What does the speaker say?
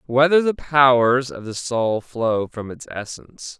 whether the powers of the soul flow from its essence.